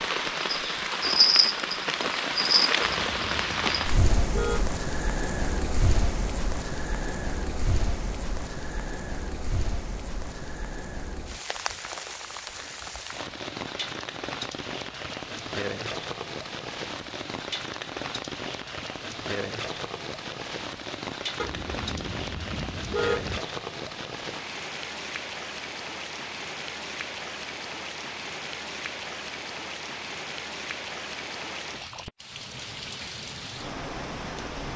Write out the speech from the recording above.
(no speech)